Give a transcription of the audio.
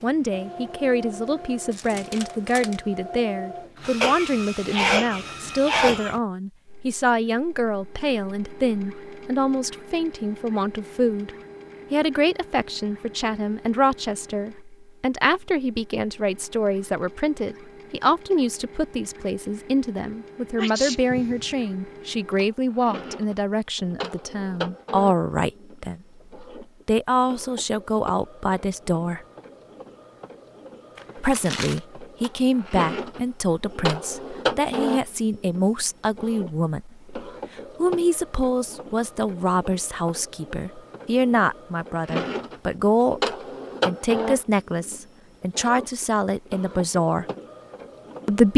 One day, he carried his little piece of bread into the garden to eat it there, but wandering with it in his mouth still further on, he saw a young girl, pale and thin, and almost fainting for want of food. He had a great affection for Chatham and Rochester, and after he began to write stories that were printed, he often used to put these places into them. With her mother bearing her train, she gravely walked in the direction of the town. All right, then. They also shall go out by this door. Presently, he came back and told the prince that he had seen a most ugly woman, whom he supposed was the robber's housekeeper. Fear not, my brother, but go and take this necklace and try to sell it in the bazaar. The